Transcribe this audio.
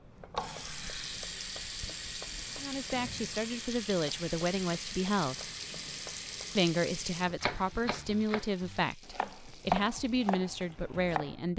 On his back, she started for the village where the wedding was to be held. Vinegar is to have its proper stimulative effect. It has to be administered but rarely, and